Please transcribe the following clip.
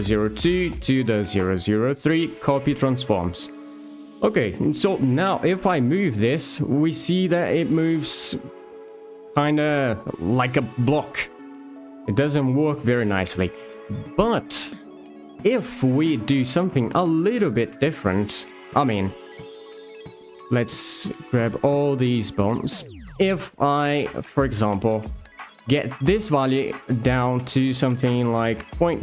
002 to the 003 copy transforms. Okay, so now if I move this, we see that it moves kinda like a block. It doesn't work very nicely. But if we do something a little bit different, I mean, let's grab all these bombs. If I, for example, get this value down to something like 0.1